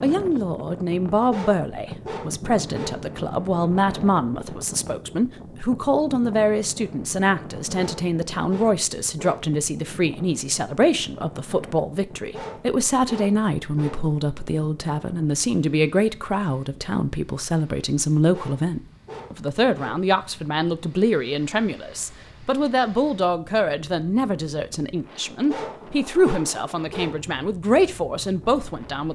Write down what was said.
A young lord named Bob Burleigh was president of the club, while Matt Monmouth was the spokesman, who called on the various students and actors to entertain the town roysters who dropped in to see the free and easy celebration of the football victory. It was Saturday night when we pulled up at the old tavern, and there seemed to be a great crowd of town people celebrating some local event. For the third round, the Oxford man looked bleary and tremulous, but with that bulldog courage that never deserts an Englishman, he threw himself on the Cambridge man with great force, and both went down with